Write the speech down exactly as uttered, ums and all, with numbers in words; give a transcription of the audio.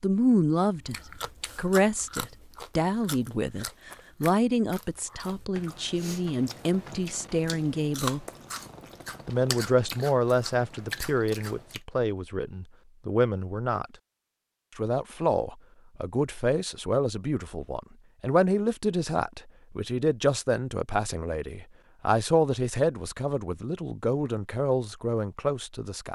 The moon loved it, caressed it, dallied with it, lighting up its toppling chimney and empty staring gable. The men were dressed more or less after the period in which the play was written. The women were not. Without flaw, a good face as well as a beautiful one, and when he lifted his hat, which he did just then to a passing lady, I saw that his head was covered with little golden curls growing close to the scalp.